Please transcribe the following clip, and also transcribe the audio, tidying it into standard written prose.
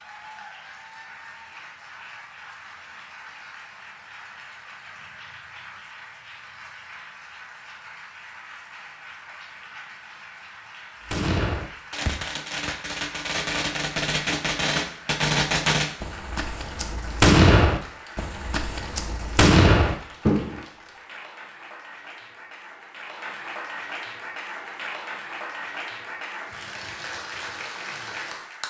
(no speech)